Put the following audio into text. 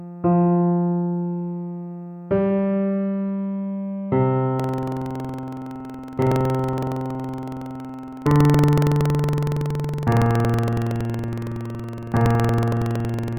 (no speech)